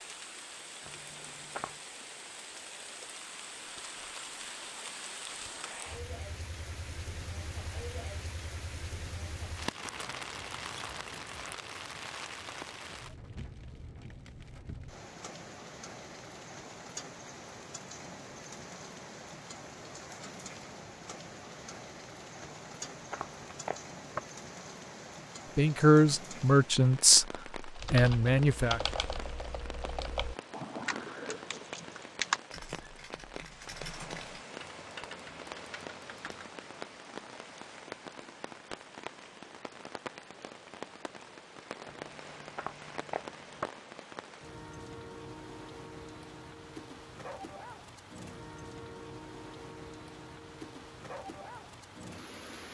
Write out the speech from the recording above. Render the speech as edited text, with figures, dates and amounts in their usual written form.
Bankers, merchants, and manufacturers.